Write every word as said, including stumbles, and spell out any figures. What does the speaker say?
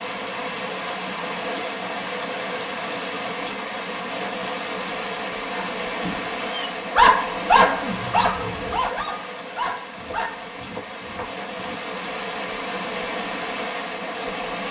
(no speech)